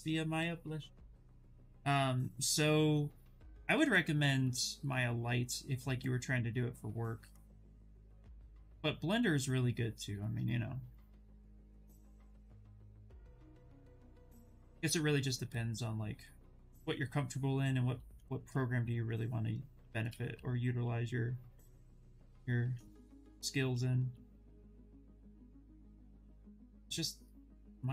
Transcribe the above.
via Maya Blush. So I would recommend Maya Lite if like you were trying to do it for work. But Blender is really good too. I mean, you know. I guess it really just depends on like what you're comfortable in and what program do you really want to benefit or utilize your skills in. It's just